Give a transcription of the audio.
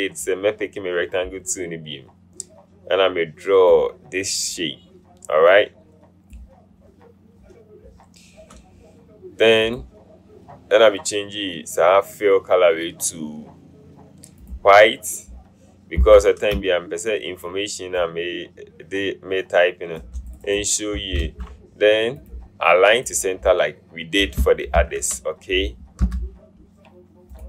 It's making a rectangle 2 in the beam, and I'm going to draw this shape. All right. Then I'll be changing the fill colorway to white, because at time I'm percent information I may type in and show you. Then align to center like we did for the others. Okay.